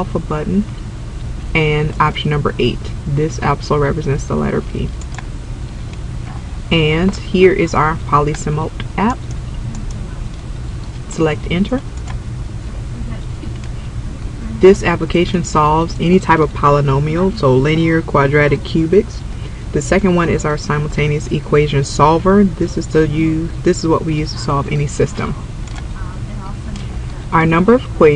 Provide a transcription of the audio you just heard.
alpha button, and option number 8. This also represents the letter P. And here is our Polysemote app. Select enter. This application solves any type of polynomial, so linear, quadratic, cubics. The second one is our simultaneous equation solver. This is what we use to solve any system. Our number of equations